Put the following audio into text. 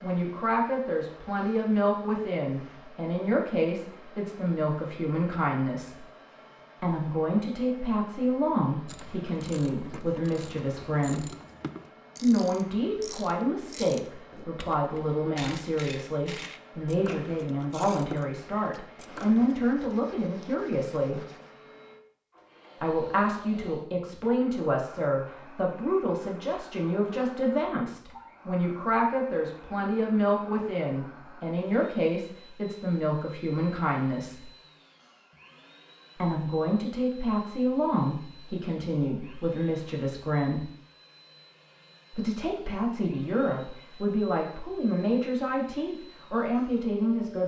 When you crack it, there's plenty of milk within, and in your case, it's the milk of human kindness. And I'm going to take Patsy along," he continued, with a mischievous grin. "No, indeed, quite a mistake," replied the little man seriously. The Major gave an involuntary start, and then turned to look at him curiously. "I will ask you to explain to us, sir, the brutal suggestion you have just advanced. When you crack it, there's plenty of milk within, and in your case, it's the milk of human kindness." "And I'm going to take Patsy along," he continued, with a mischievous grin. But to take Patsy to Europe would be like pulling the Major's eye teeth or amputating his good